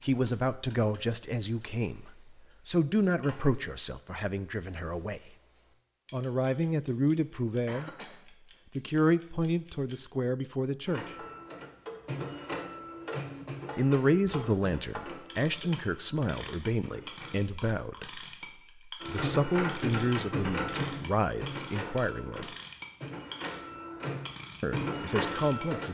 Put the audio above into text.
He was about to go just as you came, so do not reproach yourself for having driven her away." On arriving at the Rue de Prouvaire, the curate pointed toward the square before the church. In the rays of the lantern, Ashton-Kirk smiled urbanely and bowed. The supple fingers of the mute writhed inquiringly. "Is as complex